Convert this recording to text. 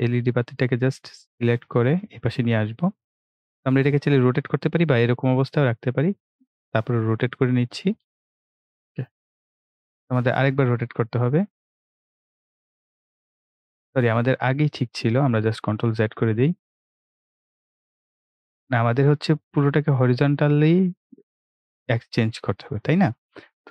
LED বাতিটাকে just select করে এপাশে নিয়ে আসবো। আমরা এটাকে চাইলে রোটেট করতে পারি বা এরকম অবস্থায় রাখতে পারি। তারপরে রোটেট করে নিচ্ছি। আমাদের আরেকবার রোটেট করতে হবে। সরি, আমাদের আগেই ঠিক ছিল। আমরা জাস্ট কন্ট্রোল জেড করে দেই। না, আমাদের হচ্ছে পুরোটাকে হরিজন্টালি এক্সচেঞ্জ করতে হবে, তাই না?